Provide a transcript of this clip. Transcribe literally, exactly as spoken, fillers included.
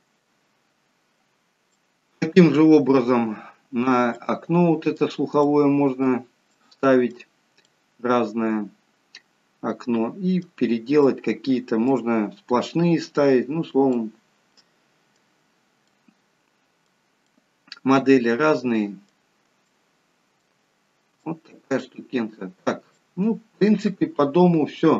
Таким же образом на окно вот это слуховое можно ставить разное окно и переделать какие-то, можно сплошные ставить, ну словом, модели разные. Вот такая штукенция. Так, ну в принципе по дому все.